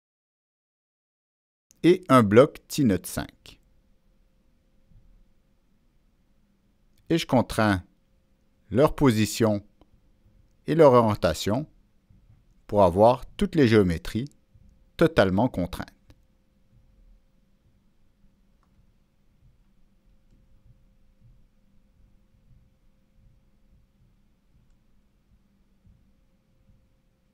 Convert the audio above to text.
et un bloc T-Note 5. Et je contrains leur position et leur orientation pour avoir toutes les géométries totalement contraintes.